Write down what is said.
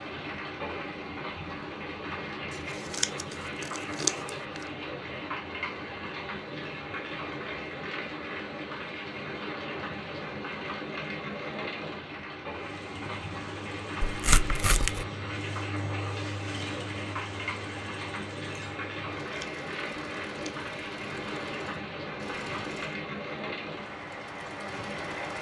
(no speech)